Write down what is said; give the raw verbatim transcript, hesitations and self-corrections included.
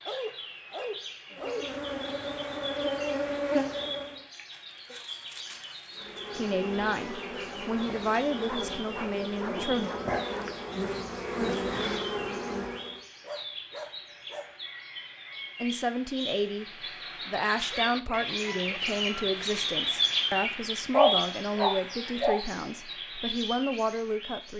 eighteen eighty-nine, when he divided with his kennel companion Trojan. In seventeen eighty, the Ashdown Park meeting came into existence. Kraft was a small dog and only weighed fifty-three pounds, but he won the Waterloo Cup three